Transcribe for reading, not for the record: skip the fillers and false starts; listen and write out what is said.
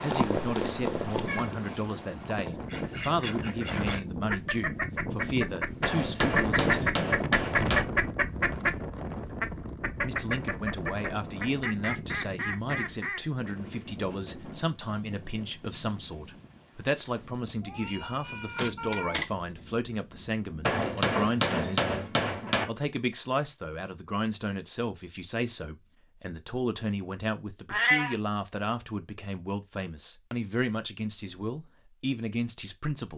As he would not accept more than $100 that day, Father wouldn't give him any of the money due for fear the too scrupulous turned up. Mr. Lincoln went away after yielding enough to say he might accept $250 sometime in a pinch of some sort. But that's like promising to give you half of the first dollar I find floating up the Sangamon on a grindstone, isn't it? I'll take a big slice, though, out of the grindstone itself, if you say so. And the tall attorney went out with the peculiar laugh that afterward became world famous. Money very much against his will, even against his principles.